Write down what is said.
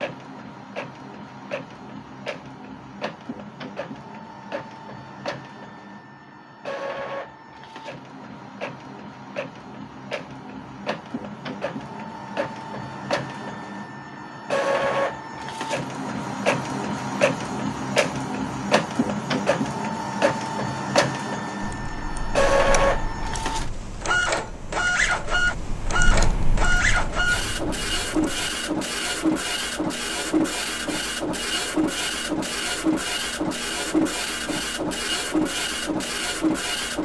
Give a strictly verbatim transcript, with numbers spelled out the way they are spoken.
(no speech)